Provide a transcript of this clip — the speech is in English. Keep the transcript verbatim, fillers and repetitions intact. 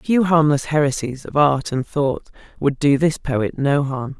Few harmless heresies of art and thought would do this poet no harm.